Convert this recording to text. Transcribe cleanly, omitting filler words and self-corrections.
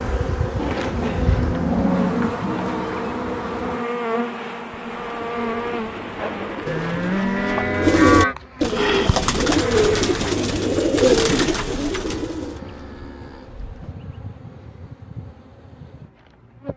(no speech)